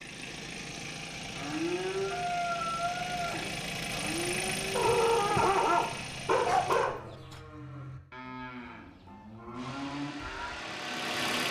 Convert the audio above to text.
(no speech)